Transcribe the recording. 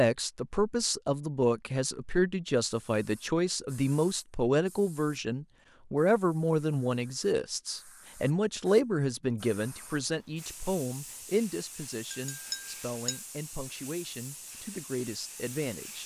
Next, the purpose of the book has appeared to justify the choice of the most poetical version wherever more than one exists, and much labor has been given to present each poem in disposition, spelling, and punctuation to the greatest advantage.